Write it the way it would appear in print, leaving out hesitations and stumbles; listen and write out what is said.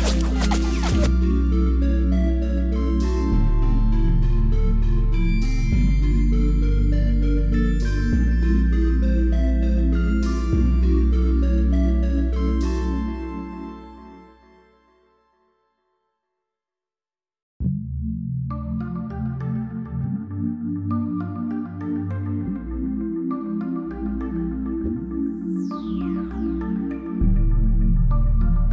(no speech)